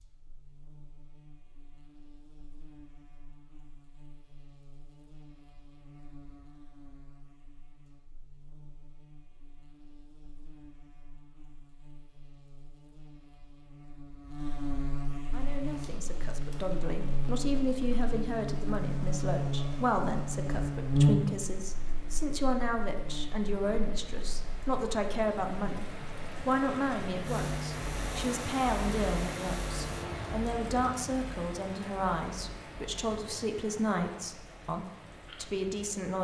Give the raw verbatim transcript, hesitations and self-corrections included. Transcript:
Said Cuthbert doggedly. Not even if you have inherited the money of Miss Loach. Well then, said Cuthbert between kisses, since you are now rich, and your own mistress, not that I care about the money, why not marry me at once? She was pale and ill at once, and there were dark circles under her eyes, which told of sleepless nights, on, to be a decent lawyer.